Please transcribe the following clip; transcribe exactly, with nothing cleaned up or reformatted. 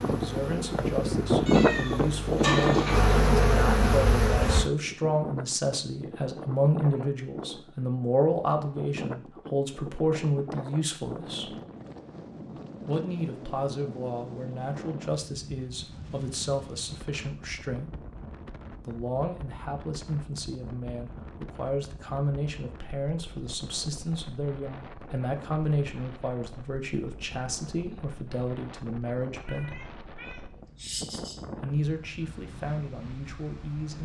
Observance of justice, a useful emotion, not but as so strong a necessity as among individuals, and the moral obligation holds proportion with the usefulness. What need of positive law where natural justice is of itself a sufficient restraint? The long and hapless infancy of man requires the combination of parents for the subsistence of their young, and that combination requires the virtue of chastity or fidelity to the marriage bed. And these are chiefly founded on mutual ease and